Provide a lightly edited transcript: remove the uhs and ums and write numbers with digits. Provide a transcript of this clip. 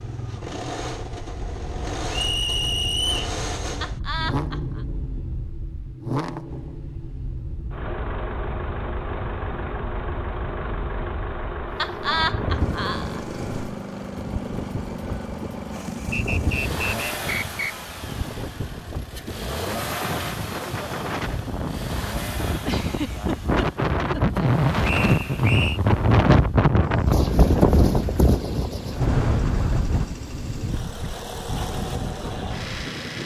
(no speech)